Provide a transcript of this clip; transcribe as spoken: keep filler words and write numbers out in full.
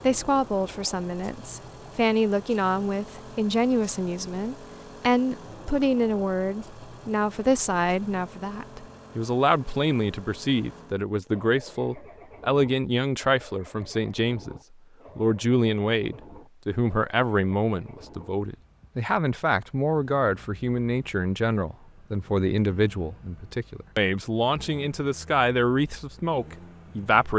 They squabbled for some minutes, Fanny looking on with ingenuous amusement, and putting in a word, now for this side, now for that. He was allowed plainly to perceive that it was the graceful, elegant young trifler from Saint James's, Lord Julian Wade, to whom her every moment was devoted. They have in fact more regard for human nature in general than for the individual in particular. Waves launching into the sky their wreaths of smoke, evaporating